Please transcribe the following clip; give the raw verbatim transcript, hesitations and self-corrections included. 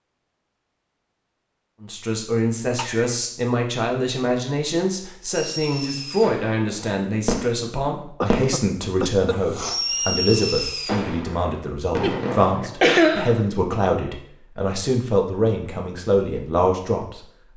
Monstrous or incestuous in my childish imaginations. Such things as Freud, I understand, lays stress upon. I hastened to return home, and Elizabeth eagerly demanded the result. Fast, the heavens were clouded, and I soon felt the rain coming slowly in large drops.